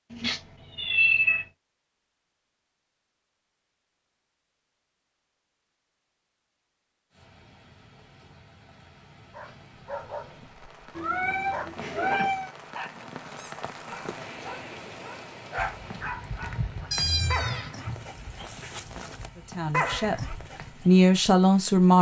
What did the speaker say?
The town of Shep, near Chalon-sur-Marne.